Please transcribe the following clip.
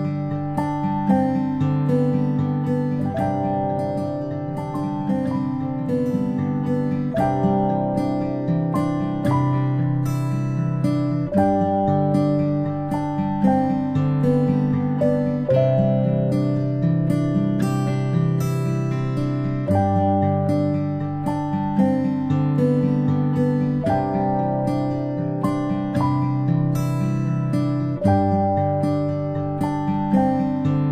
(no speech)